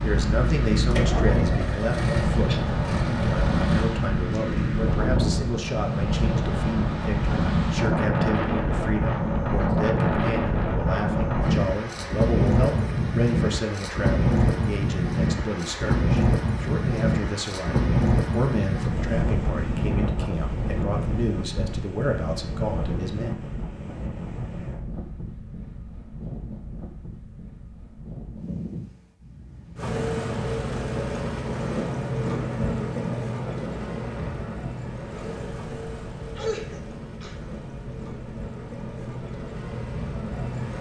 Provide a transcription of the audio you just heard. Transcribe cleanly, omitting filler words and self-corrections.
There is nothing they so much dread as being left on foot with no time to worry, where perhaps a single shot might change defeat, victory, sure captivity into freedom, or a dead companion into a laughing, jolly, lovable helper, ready for setting a trap to engage in the next bloody skirmish. Shortly after this arrival, 4 men from the trapping party came into camp and brought the news as to the whereabouts of Gaunt and his men.